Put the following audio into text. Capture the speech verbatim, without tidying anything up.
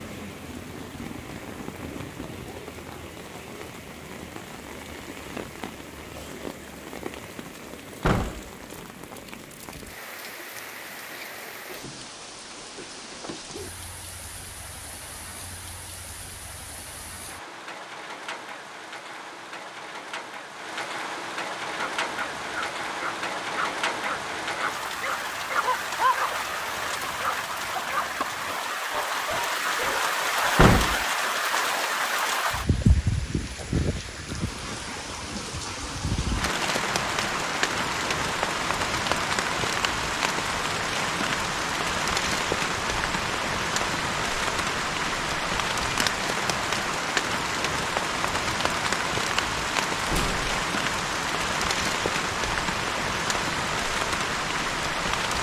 (no speech)